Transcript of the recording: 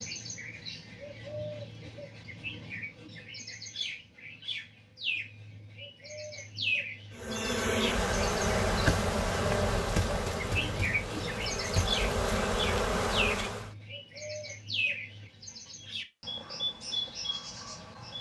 (no speech)